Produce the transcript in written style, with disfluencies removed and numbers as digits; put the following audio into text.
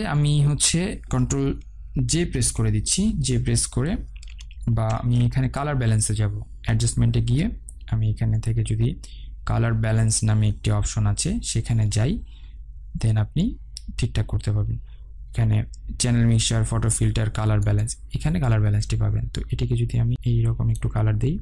আমি হচ্ছে control J press করে দিচ্ছি, জে প্রেস করে, বা আমি এখানে কালার ব্যালেন্সে যাব, অ্যাডজাস্টমেন্টে গিয়ে আমি এখানে থেকে যদি কালার ব্যালেন্স নামে একটি অপশন আছে সেখানে যাই, দেন আপনি ঠিকঠাক করতে পারবেন। এখানে channel mixture, photo filter, colour balance, এখানে কালার ব্যালেন্সটি পাবেন। তো এটিকে যদি আমি এইরকম একটু কালার দিই,